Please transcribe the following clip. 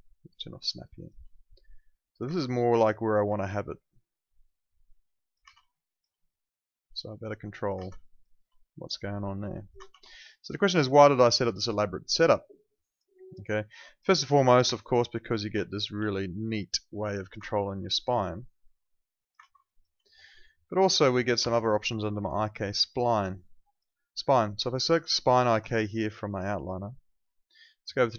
Turn off snap here. So this is more like where I want to have it. So I better control what's going on there. So the question is, why did I set up this elaborate setup? Okay, first and foremost, of course, because you get this really neat way of controlling your spine. But also we get some other options under my IK spine. So if I select spine IK here from my outliner, let's go over to